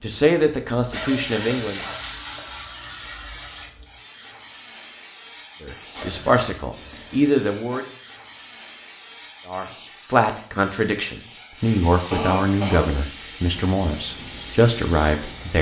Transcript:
To say that the Constitution of England is farcical, either the words are flat contradictions. New York with our new governor, Mr. Morris, just arrived